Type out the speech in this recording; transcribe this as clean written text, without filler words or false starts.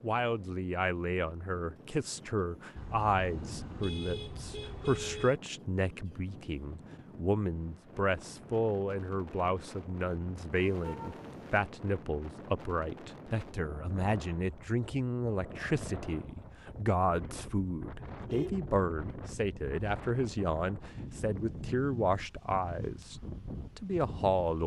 Wildly I lay on her, kissed her eyes, her lips, her stretched neck beating, woman's breasts full and her blouse of nuns veiling, fat nipples upright. Nectar, imagine it drinking electricity, God's food. Davy Byrne, sated after his yawn, said with tear-washed eyes, to be a hall